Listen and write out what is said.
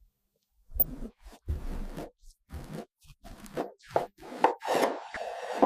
(no speech)